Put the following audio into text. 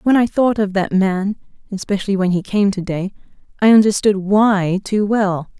When I thought of that man, especially when he came today, I understood why too well.